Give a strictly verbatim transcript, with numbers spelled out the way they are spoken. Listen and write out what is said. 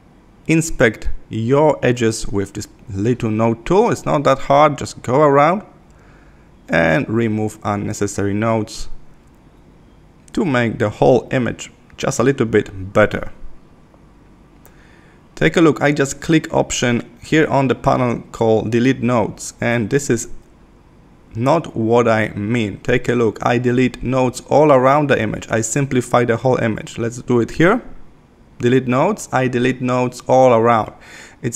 inspect your edges with this little node tool. It's not that hard, just go around and remove unnecessary nodes to make the whole image just a little bit better. Take a look, I just click option here on the panel called delete nodes, and this is not what I mean. Take a look, I delete nodes all around the image. I simplify the whole image. Let's do it here. Delete nodes, I delete nodes all around. It's